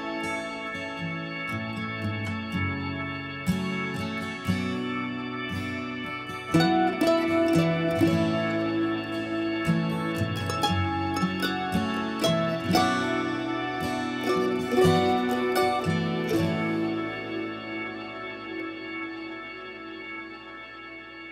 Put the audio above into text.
(no speech)